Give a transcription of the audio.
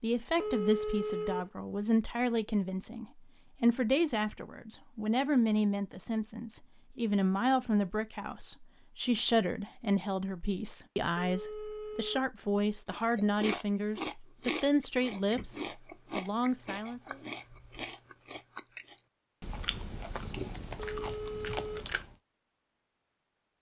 The effect of this piece of doggerel was entirely convincing, and for days afterwards, whenever Minnie meant The Simpsons, even a mile from the brick house, she shuddered and held her peace. The eyes, the sharp voice, the hard knotty fingers, the thin straight lips, the long silences.